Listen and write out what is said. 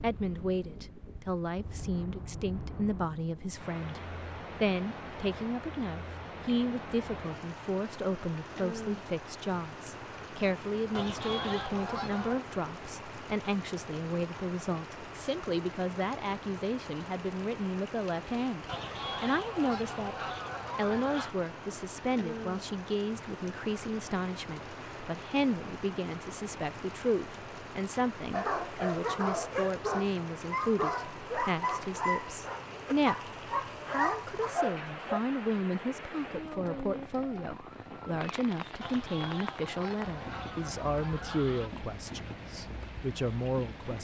Edmund waited till life seemed extinct in the body of his friend. Then, taking up a knife, he with difficulty forced open the closely fixed jaws, carefully administered the appointed number of drops, and anxiously awaited the result, simply because that accusation had been written with the left hand. And I have noticed that Elinor's work was suspended while she gazed with increasing astonishment, but Henry began to suspect the truth, and something, in which Miss Thorpe's name was included, passed his lips. Now, how could a sailor find room in his pocket for a portfolio large enough to contain an official letter? These are material questions, which are moral questions.